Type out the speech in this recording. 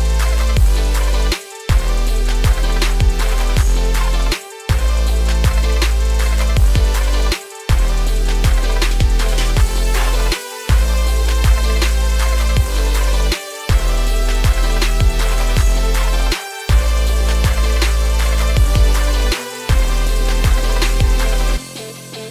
(no speech)